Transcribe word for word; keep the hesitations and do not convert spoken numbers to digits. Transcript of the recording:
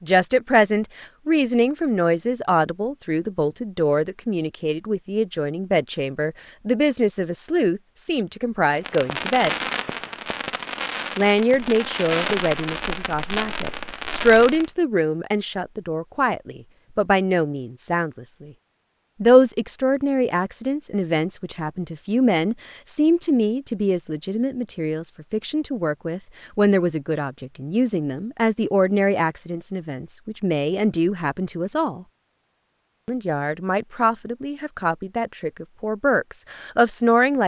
Just at present, reasoning from noises audible through the bolted door that communicated with the adjoining bedchamber, the business of a sleuth seemed to comprise going to bed. Lanyard made sure of the readiness of his automatic, strode into the room and shut the door quietly, but by no means soundlessly. Those extraordinary accidents and events which happen to few men seemed to me to be as legitimate materials for fiction to work with, when there was a good object in using them, as the ordinary accidents and events which may and do happen to us all. Scotland Yard might profitably have copied that trick of poor Burke's, of snoring like